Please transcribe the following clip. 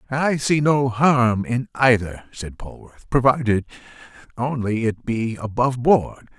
"I see no harm in either," said Polwarth, "provided only it be above board.